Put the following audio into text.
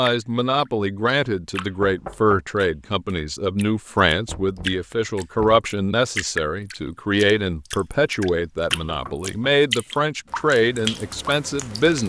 monopoly granted to the great fur trade companies of New France with the official corruption necessary to create and perpetuate that monopoly made the French trade an expensive business.